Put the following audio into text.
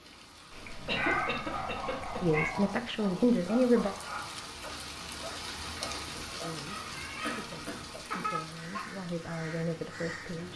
Yes, not actually hinder any rebellion. Wahid Aragan at the first page.